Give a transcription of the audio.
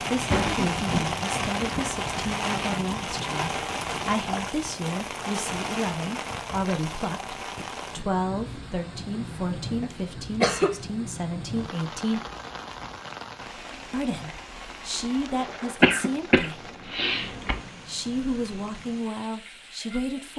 This afternoon, instead of the 16 I had last year, I had this year, you see 11, already plucked, 12, 13, 14, 15, 16, 17, 18. Pardon, she that was enceinte, she who was walking while she waited for